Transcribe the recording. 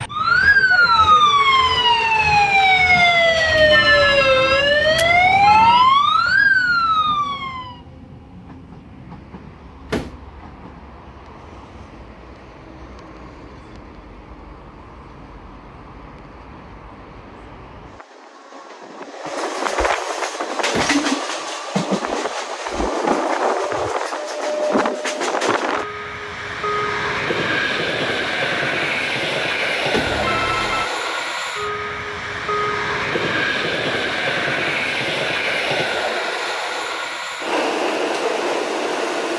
(no speech)